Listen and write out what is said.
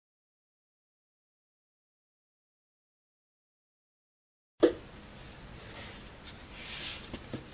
(no speech)